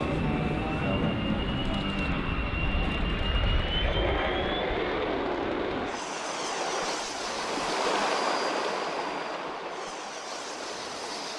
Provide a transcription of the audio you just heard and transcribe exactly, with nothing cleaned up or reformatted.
(no speech)